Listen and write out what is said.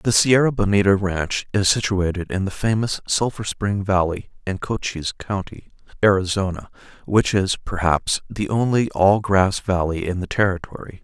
The Sierra Bonita Ranch is situated in the famous Sulphur Spring Valley in Cochise County, Arizona, which is perhaps the only all-grass valley in the territory.